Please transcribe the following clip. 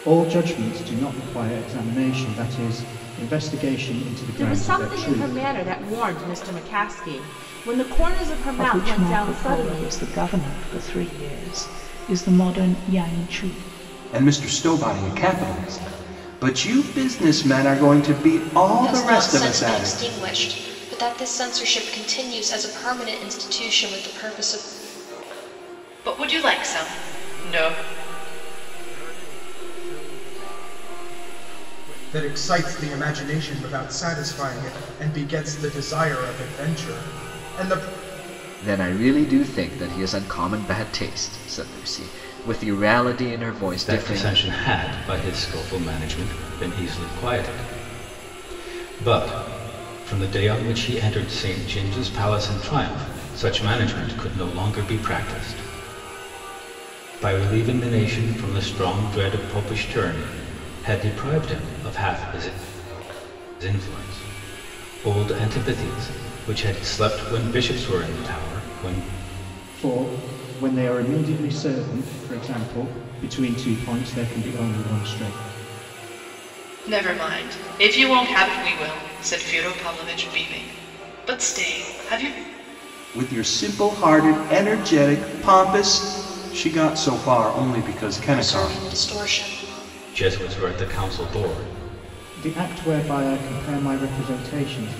All judgments do not require examination, that is, investigation into the grounds of their truth. There was something in her manner that warned Mr. McCaskey. When the corners of her mouth went down suddenly, was the governor for 3 years, is the modern Yang Chu. And Mr. Stowbody a capitalist. But you businessmen are going to beat all the rest of us at it. Extinguished, but that this censorship continues as a permanent institution with the purpose of... But would you like some? No. That excites the imagination without satisfying it, and begets the desire of adventure. And the... Then I really do think that he has uncommon bad taste, said Lucy, with the reality in her voice differing. That dissension had, by his skillful management, been easily quieted. But, from the day on which he entered St. James's Palace in triumph, such management could no longer be practiced. By relieving the nation from the strong dread of popish tyranny, had deprived him of half his influence. Old antipathies, which had slept when bishops were in the tower, when they are immediately certain, for example, between 2 points there can be only one straight. Never mind. If you won't have it, we will, said Fyodor Pavlovich, beaming. But stay, have you... With your simple-hearted, energetic, pompous... She got so far only because Kennicott... distortion. Jesuits were at the council board. The act whereby I compare my representations